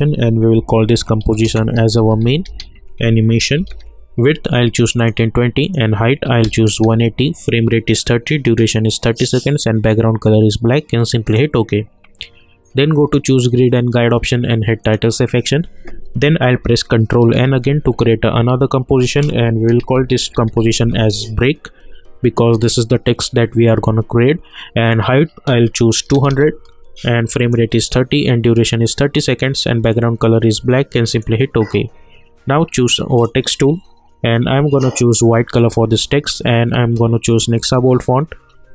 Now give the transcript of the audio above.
and we will call this composition as our main animation. Width I'll choose 1920 and height I'll choose 180. Frame rate is 30, duration is 30 seconds and background color is black, and simply hit OK. Then go to choose grid and guide option and hit title safe action. Then I'll press Ctrl N again to create another composition, and we will call this composition as break because this is the text that we are gonna create. And height I'll choose 200 and frame rate is 30 and duration is 30 seconds and background color is black, and simply hit OK. Now choose our text tool and I'm gonna choose white color for this text, and I'm gonna choose Nexa bold font.